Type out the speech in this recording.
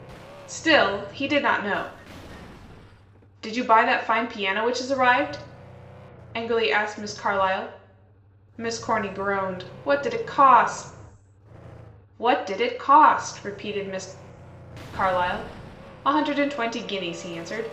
Still, he did not know. "Did you buy that fine piano which has arrived?" angrily asked Miss Carlyle. Miss Corny groaned. "What did it cost?" "What did it cost?" repeated Miss Carlyle. "120 guineas," he answered.